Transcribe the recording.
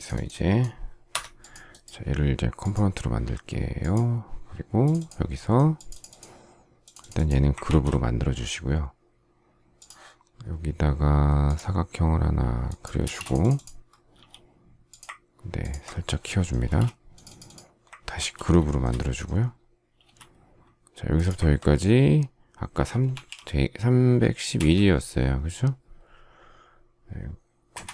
그래서 이제 자, 얘를 이제 컴포넌트로 만들게요. 그리고 여기서 일단 얘는 그룹으로 만들어 주시고요. 여기다가 사각형을 하나 그려주고, 네, 살짝 키워줍니다. 다시 그룹으로 만들어 주고요. 자, 여기서부터 여기까지 아까 311이었어요. 그렇죠? 네,